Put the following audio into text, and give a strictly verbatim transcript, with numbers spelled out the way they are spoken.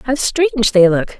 How strange they look.